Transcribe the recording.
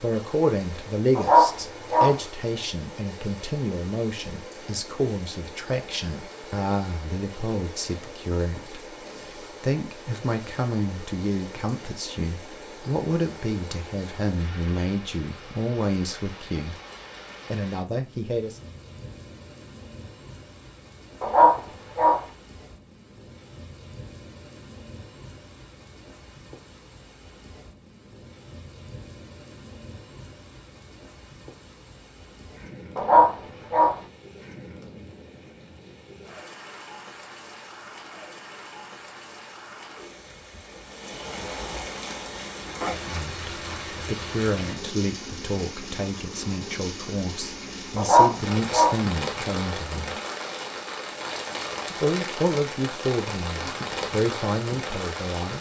For according to the legists, agitation in a continual motion is cause of attraction. Leopold, said the curate, think if my coming to you comforts you, what would it be to have him who made you always with you? In another he had a The curate let the talk take its natural course, and said the next thing that came to him. All of you 4 men, very finely told they are,